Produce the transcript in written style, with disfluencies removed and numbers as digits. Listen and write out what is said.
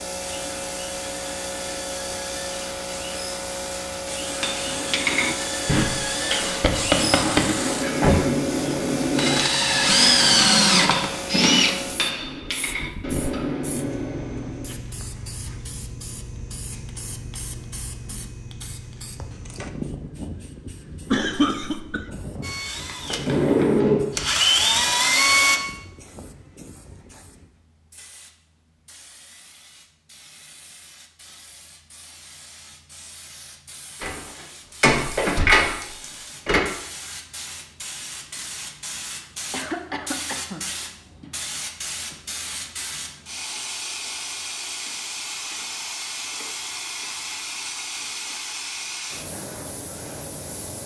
(no speech)